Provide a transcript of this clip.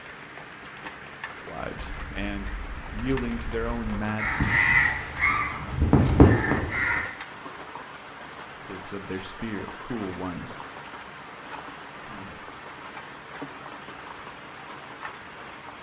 lives and yielding to their own mad of their spear, cruel ones.